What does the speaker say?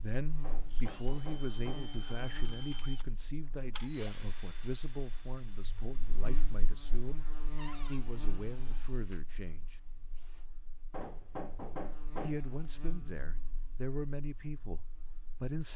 Then, before he was able to fashion any preconceived idea of what visible form this potent life might assume, he was aware of further change. He had once been there. There were many people. But in